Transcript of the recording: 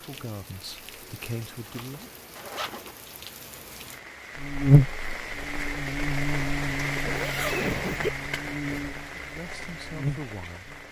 Gardens became to a delight. Rest himself for a while